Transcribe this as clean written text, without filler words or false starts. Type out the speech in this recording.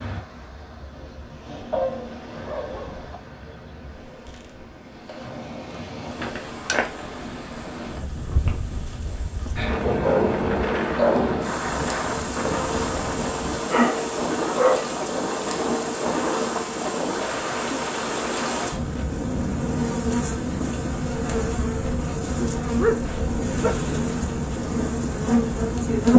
(no speech)